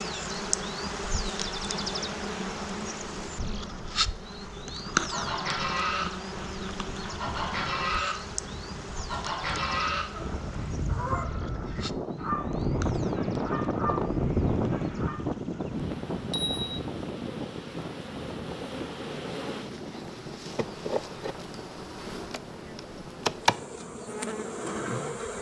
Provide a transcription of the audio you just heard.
(no speech)